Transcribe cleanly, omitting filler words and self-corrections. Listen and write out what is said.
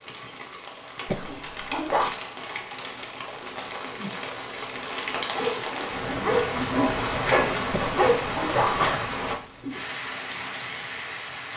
(no speech)